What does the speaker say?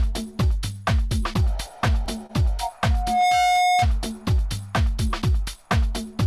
(no speech)